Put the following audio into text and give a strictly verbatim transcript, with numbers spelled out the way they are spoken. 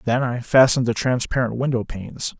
Then I fastened the transparent window panes.